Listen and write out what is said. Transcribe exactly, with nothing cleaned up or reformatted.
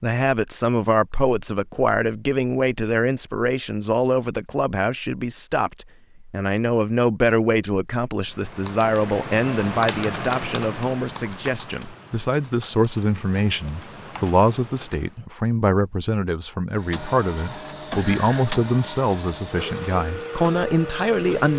The habit some of our poets have acquired of giving way to their inspirations all over the clubhouse should be stopped, and I know of no better way to accomplish this desirable end than by the adoption of Homer's suggestion. Besides this source of information, the laws of the state, framed by representatives from every part of it, will be almost of themselves a sufficient guide. Kona entirely un